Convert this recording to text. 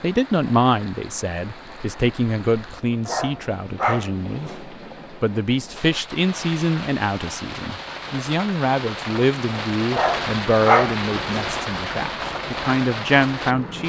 They did not mind, they said, his taking a good clean sea trout occasionally. But the beast fished in season and out of season. His young rabbits lived and grew and burrowed and made nests in the thatch, the kind of gem found chiefly